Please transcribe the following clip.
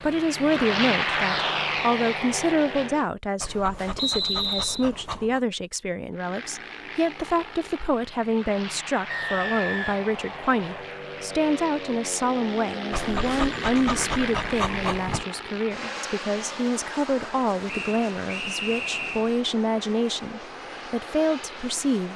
But it is worthy of note that, although considerable doubt as to authenticity has smooched the other Shakespearean relics, yet the fact of the poet having been struck for alone by Richard Quiney stands out in a solemn way as the one undisputed thing in the master's career. It's because he has covered all with the glamour of his rich, boyish imagination that failed to perceive